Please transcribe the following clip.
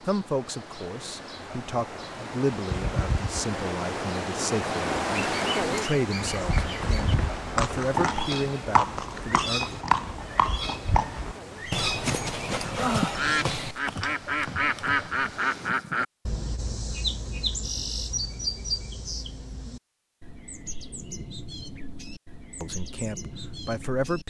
Some folks, of course, who talk glibly about the simple life and live it safely and betray themselves in pain, are forever peering about for the art of in camp by forever